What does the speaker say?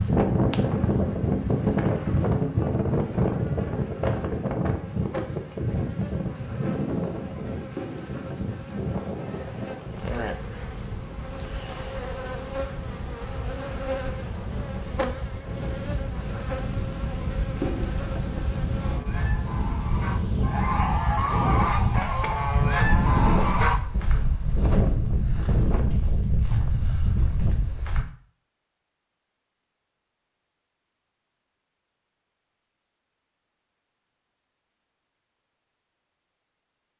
(no speech)